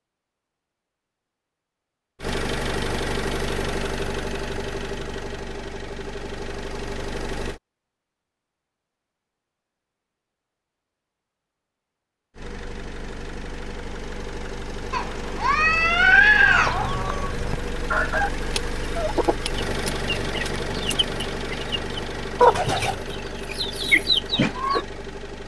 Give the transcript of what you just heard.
(no speech)